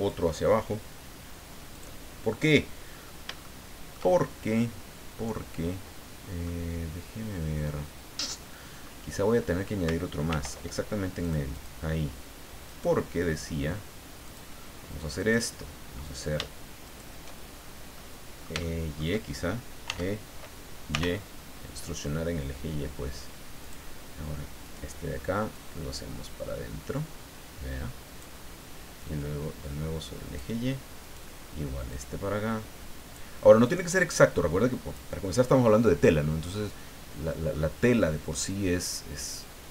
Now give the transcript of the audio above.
otro hacia abajo. ¿Por qué? Porque déjeme ver, quizá voy a tener que añadir otro más, exactamente en medio, ahí, porque decía, vamos a hacer esto, vamos a hacer Y, quizá Y, instruccionar en el eje Y, pues. Ahora este de acá lo hacemos para adentro, vea, y luego de nuevo sobre el eje Y, igual este para acá. Ahora no tiene que ser exacto, recuerda que para comenzar estamos hablando de tela, ¿no? Entonces la tela de por sí es